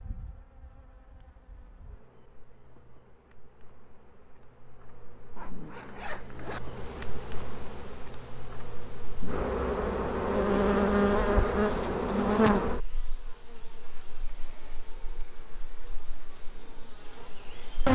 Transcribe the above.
(no speech)